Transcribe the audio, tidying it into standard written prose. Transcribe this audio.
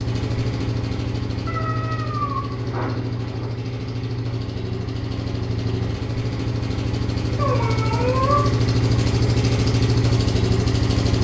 (no speech)